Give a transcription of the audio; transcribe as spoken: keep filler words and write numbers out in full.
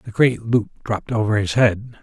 The great loop dropped over his head.